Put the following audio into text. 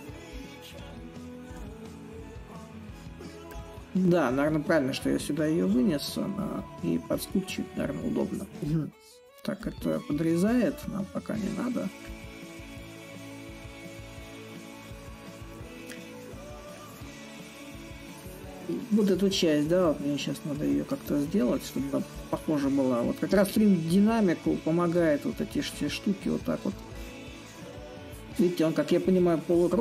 Да, наверное, правильно, что я сюда ее вынесу. И под скупчик, наверное, удобно. Так, это подрезает, нам пока не надо. Вот эту часть, да, вот мне сейчас надо ее как-то сделать, чтобы она похожа была. Вот как раз динамику помогает вот эти все штуки вот так вот. Видите, он, как я понимаю, полукруг.